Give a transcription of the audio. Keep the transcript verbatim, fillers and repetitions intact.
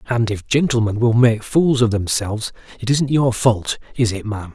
And if gentlemen will make fools of themselves, it isn't your fault, is it, ma'am?